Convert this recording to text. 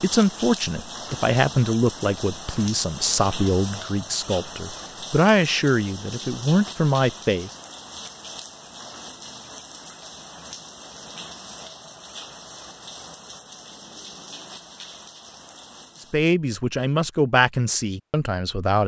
It's unfortunate if I happen to look like what pleased some soppy old Greek sculptor, but I assure you that if it weren't for my faith, babies which I must go back and see, sometimes without